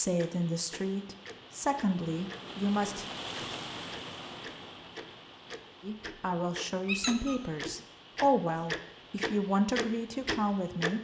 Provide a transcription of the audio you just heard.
say it in the street. Secondly, you must... I will show you some papers. Oh well, if you want to agree to come with me,